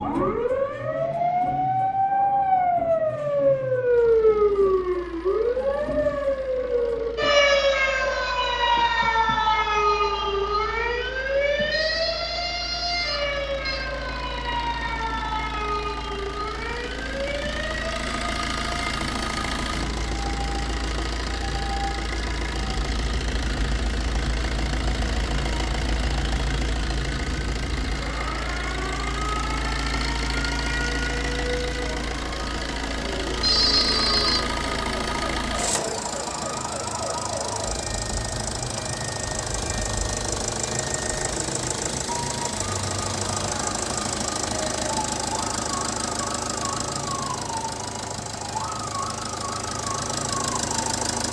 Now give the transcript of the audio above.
(no speech)